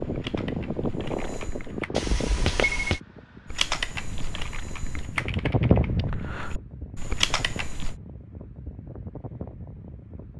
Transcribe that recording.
(no speech)